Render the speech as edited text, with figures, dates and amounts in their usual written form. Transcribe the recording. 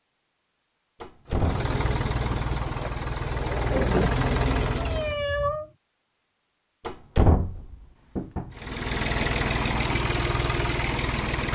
(no speech)